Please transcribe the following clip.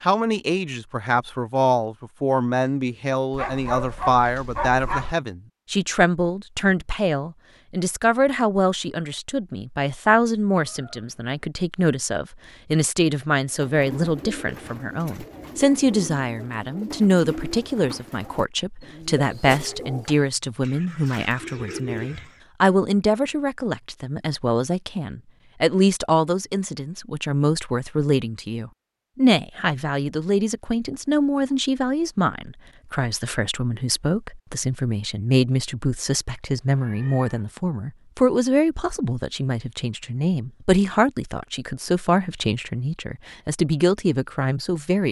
How many ages perhaps revolved before men beheld any other fire but that of the heaven? She trembled, turned pale, and discovered how well she understood me by 1,000 more symptoms than I could take notice of, in a state of mind so very little different from her own. Since you desire, madam, to know the particulars of my courtship to that best and dearest of women whom I afterwards married, I will endeavor to recollect them as well as I can, at least all those incidents which are most worth relating to you. Nay, I value the lady's acquaintance no more than she values mine, cries the first woman who spoke. This information made Mr. Booth suspect his memory more than the former, for it was very possible that she might have changed her name, but he hardly thought she could so far have changed her nature as to be guilty of a crime so very